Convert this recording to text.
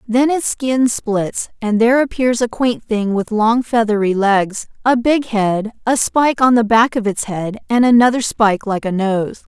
Then its skin splits, and there appears a quaint thing with long feathery legs, a big head, a spike on the back of its head, and another spike like a nose.